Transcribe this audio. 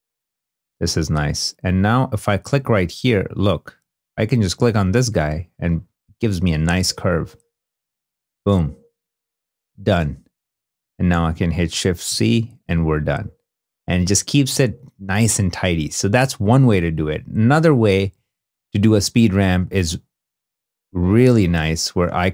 This is nice. And now if I click right here, look, I can just click on this guy and it gives me a nice curve. Boom. Done. And now I can hit Shift C and we're done. And it just keeps it nice and tidy. So that's one way to do it. Another way to do a speed ramp is really nice, where I